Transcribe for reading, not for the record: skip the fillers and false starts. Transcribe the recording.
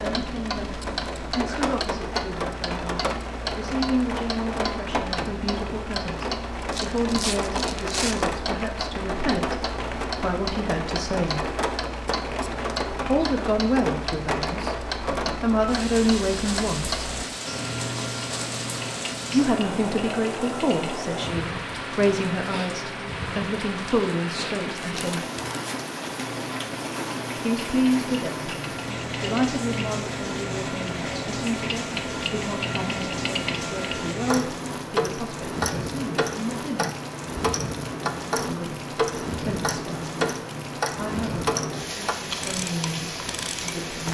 anything that can start off as a receiving the general impression of a beautiful presence, before he dares to disturb it, perhaps to repel it, by what he had to say. All had gone well through the house. Her mother had only wakened once. "You have nothing to be grateful for," said she, raising her eyes and looking full and straight at him. He was pleased with it, delighted with Margaret and the discussing together, because Thomas worked so well, with the prospect of seeing it in the dinner. I have a